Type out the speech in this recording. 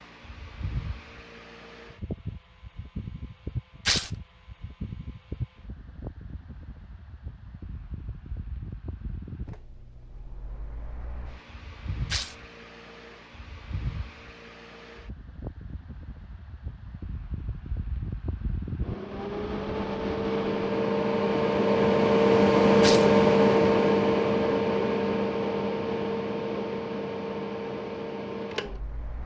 (no speech)